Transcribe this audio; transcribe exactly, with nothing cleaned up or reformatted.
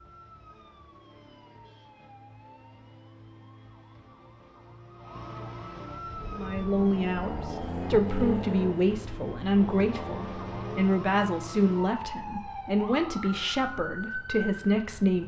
My lonely hours proved to be wasteful and ungrateful, and Rubezahl soon left him and went to be shepherd to his next neighbor.